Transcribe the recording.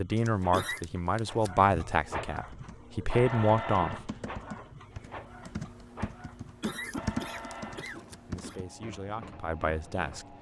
The dean remarked that he might as well buy the taxicab. He paid and walked off. In the space usually occupied by his desk,